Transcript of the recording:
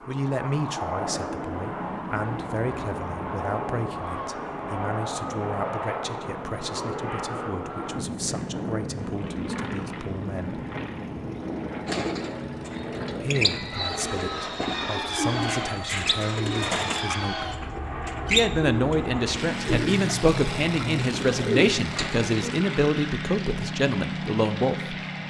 "Will you let me try?" said the boy, and, very cleverly, without breaking it, he managed to draw out the wretched yet precious little bit of wood which was of such great importance to these poor men. "Here," cried Spilett, after some hesitation tearing the leaf off his notebook. He had been annoyed and distressed, and even spoke of handing in his resignation because of his inability to cope with this gentleman, the Lone Wolf.